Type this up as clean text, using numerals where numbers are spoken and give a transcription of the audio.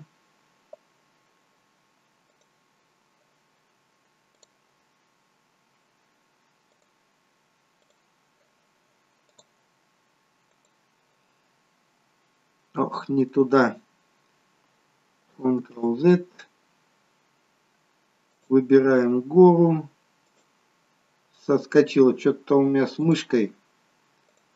Ох, не туда. Ctrl-Z. Выбираем гору. Соскочило. Что-то у меня с мышкой.